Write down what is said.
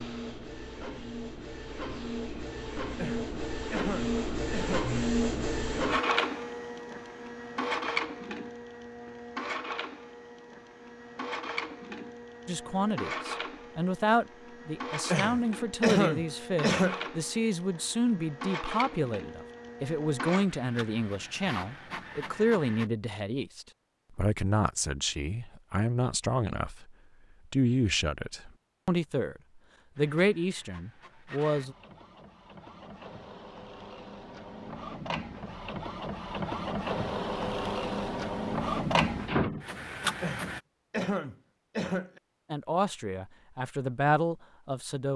Just quantities. And without the astounding fertility of these fish, the seas would soon be depopulated of them. If it was going to enter the English Channel, it clearly needed to head east. But I cannot, said she. I am not strong enough. Do you shut it. 23rd. The Great Eastern was... and Austria after the Battle of Sadowa.